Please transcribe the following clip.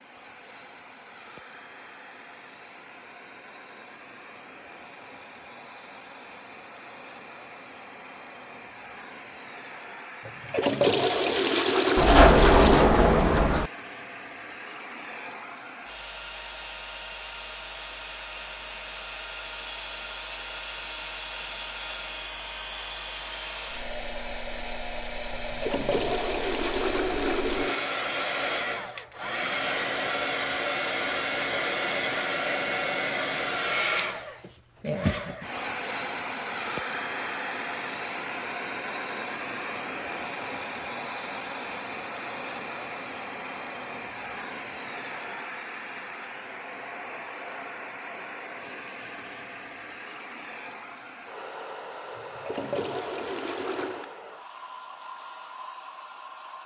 (no speech)